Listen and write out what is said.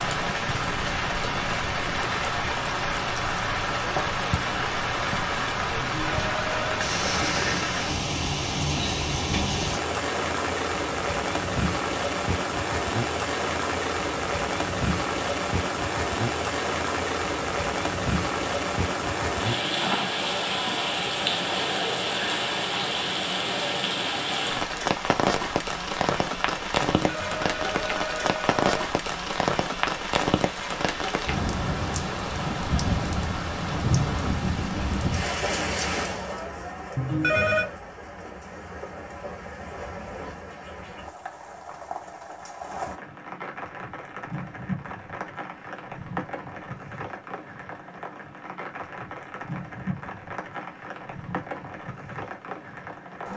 (no speech)